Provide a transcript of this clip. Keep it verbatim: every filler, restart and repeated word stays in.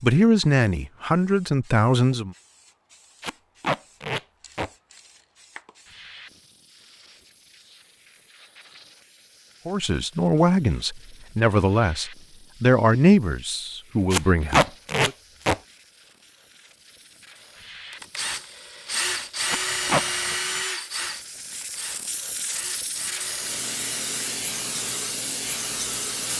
But here is Nanny, hundreds and thousands of... horses nor wagons. Nevertheless, there are neighbors who will bring help.